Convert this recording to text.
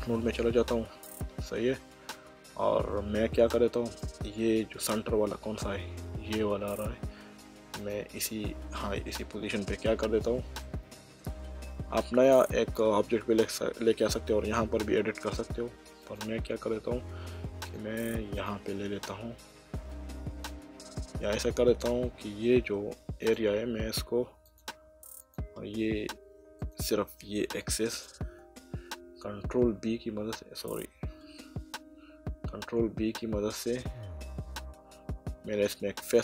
Mode में चला जाता हूँ, सही है। और मैं क्या कर देता हूँ, ये जो सेंटर वाला कौन सा है, ये वाला आ रहा है, मैं इसी पोजीशन पे क्या कर देता हूँ, आप नया एक ऑब्जेक्ट पे लेके आ सकते हो और यहाँ पर भी एडिट कर सकते हो। पर मैं क्या कर देता हूँ कि मैं यहाँ पे ले लेता हूँ, या ऐसा कर देता हूँ कि ये जो एरिया है मैं इसको, और ये सिर्फ ये एक्सेस कंट्रोल बी की मदद से, मैं इसमें एक फेस